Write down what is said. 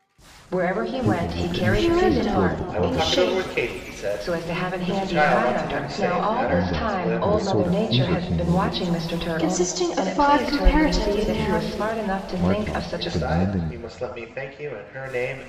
Wherever he went, he carried a fidget arm in shape so as to have it handy to hide under. Now all this time, Old Mother Nature has been watching Mr. Turtle, consisting of 5 comparatives that he was smart enough to think of such a thing. You must let me thank you in her name